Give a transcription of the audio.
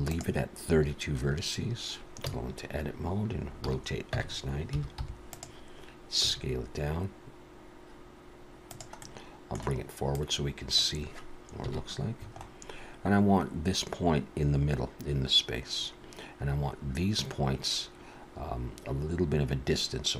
leave it at 32 vertices. Go into edit mode and rotate X90. Scale it down. I'll bring it forward so we can see what it looks like. And I want this point in the middle, in the space. And I want these points a little bit of a distance